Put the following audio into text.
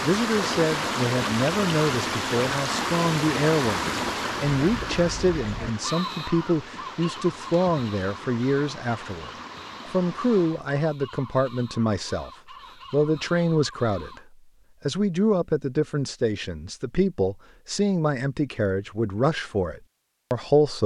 Visitors said they had never noticed before how strong the air was, and weak-chested and consumptive people used to throng there for years afterward. From crew, I had the compartment to myself, though the train was crowded. As we drew up at the different stations, the people, seeing my empty carriage, would rush for it. More wholesome